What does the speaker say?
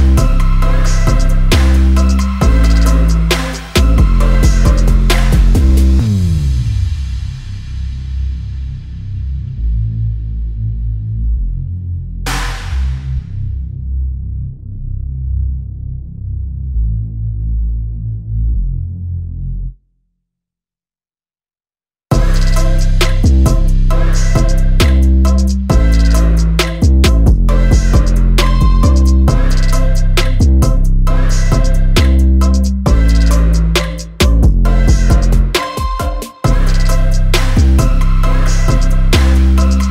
(no speech)